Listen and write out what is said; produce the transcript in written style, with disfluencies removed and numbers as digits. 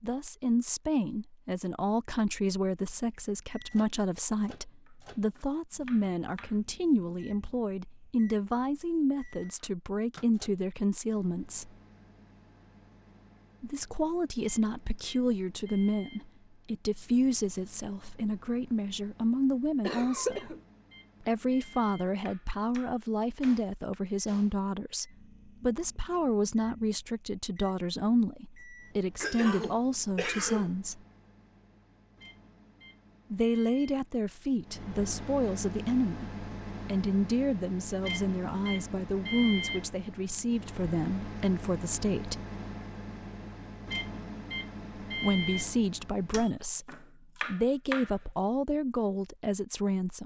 Thus, in Spain, as in all countries where the sex is kept much out of sight, the thoughts of men are continually employed in devising methods to break into their concealments. This quality is not peculiar to the men. It diffuses itself in a great measure among the women also. Every father had power of life and death over his own daughters, but this power was not restricted to daughters only. It extended also to sons. They laid at their feet the spoils of the enemy, and endeared themselves in their eyes by the wounds which they had received for them and for the state. When besieged by Brennus, they gave up all their gold as its ransom.